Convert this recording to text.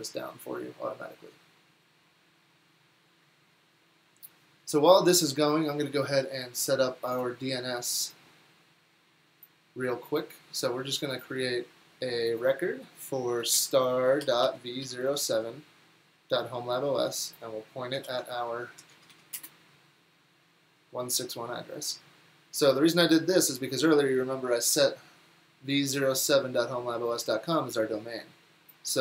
this down for you automatically. So while this is going, I'm going to go ahead and set up our DNS real quick. So we're just going to create a record for star.v07.homelabOS, and we'll point it at our 161 address. So the reason I did this is because earlier, you remember I set v07.homelabOS.com as our domain.